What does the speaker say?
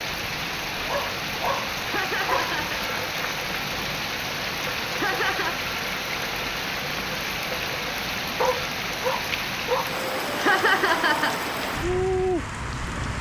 (no speech)